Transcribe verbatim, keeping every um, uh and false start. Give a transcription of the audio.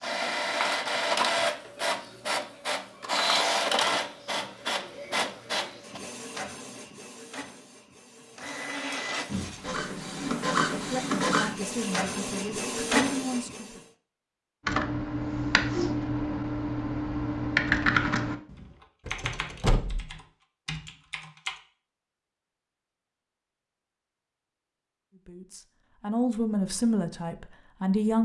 Boots, an old woman of similar type, and a young